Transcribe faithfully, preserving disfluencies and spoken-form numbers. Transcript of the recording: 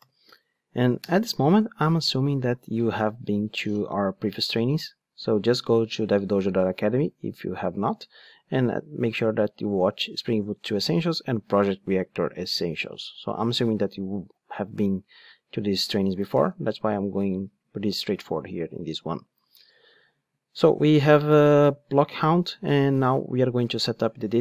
And at this moment, I'm assuming that you have been to our previous trainings. So just go to dev dojo dot academy if you have not, and make sure that you watch Spring Boot two Essentials and Project Reactor Essentials. So I'm assuming that you have been to these trainings before. That's why I'm going pretty straightforward here in this one. So we have a block count, and now we are going to set up the